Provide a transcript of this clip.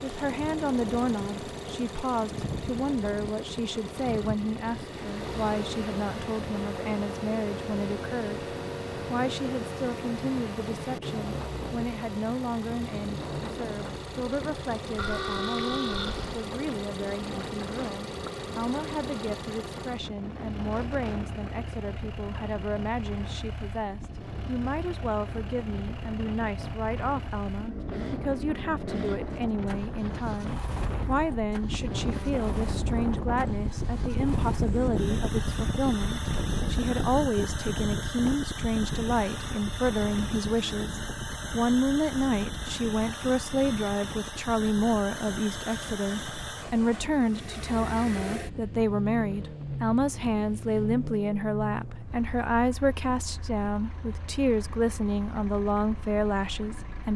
With her hand on the doorknob, she paused to wonder what she should say when he asked her why she had not told him of Anna's marriage when it occurred, why she had still continued the deception when it had no longer an end to serve. Gilbert reflected that Alma Williams was really a very handsome girl. Alma had the gift of expression and more brains than Exeter people had ever imagined she possessed. You might as well forgive me and be nice right off, Alma, because you'd have to do it anyway in time. Why then should she feel this strange gladness at the impossibility of its fulfillment? She had always taken a keen, strange delight in furthering his wishes. One moonlit night she went for a sleigh drive with Charlie Moore of East Exeter, and returned to tell Alma that they were married. Alma's hands lay limply in her lap, and her eyes were cast down, with tears glistening on the long fair lashes.